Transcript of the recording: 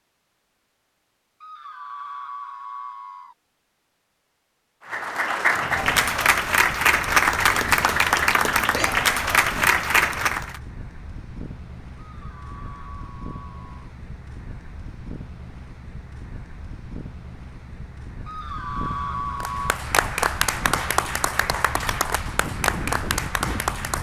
(no speech)